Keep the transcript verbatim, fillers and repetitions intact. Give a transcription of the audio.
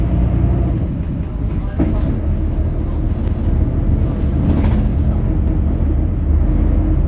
(no speech)